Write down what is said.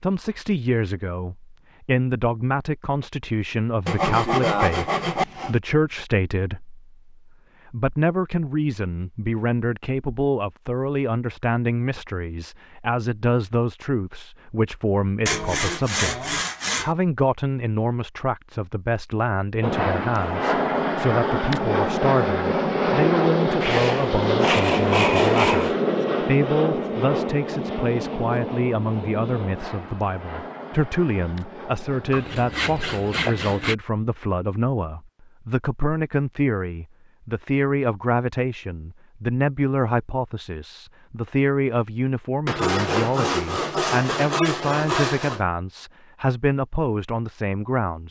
Some 60 years ago, in the dogmatic constitution of the Catholic faith, the Church stated, "But never can reason be rendered capable of thoroughly understanding mysteries as it does those truths which form its proper subject." Having gotten enormous tracts of the best land into their hands, so that the people were starving, they were willing to throw a bone occasionally to the latter. Fable thus takes its place quietly among the other myths of the Bible. Tertullian asserted that fossils resulted from the flood of Noah. The Copernican theory, the theory of gravitation, the nebular hypothesis, the theory of uniformity in geology, and every scientific advance has been opposed on the same grounds.